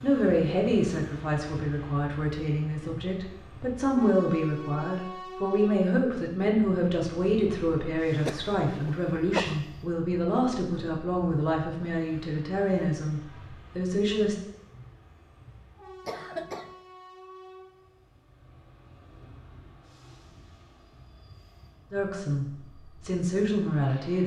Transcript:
No very heavy sacrifice will be required for attaining this object, but some will be required, for we may hope that men who have just waded through a period of strife and revolution will be the last to put up long with a life of mere utilitarianism. Though socialists... Irksome. Since social morality